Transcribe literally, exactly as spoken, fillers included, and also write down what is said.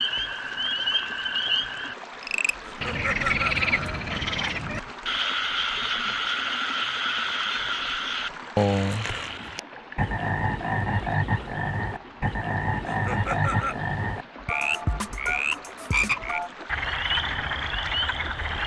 (no speech)